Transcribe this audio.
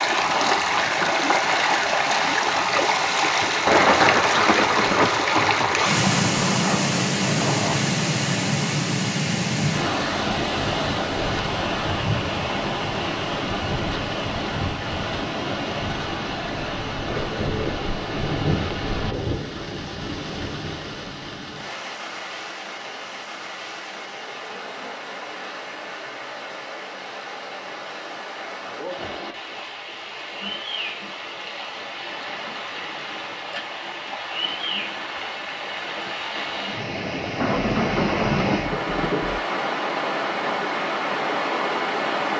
(no speech)